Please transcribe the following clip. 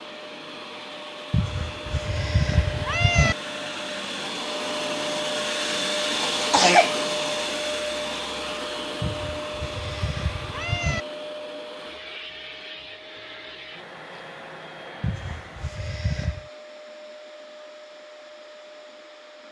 (no speech)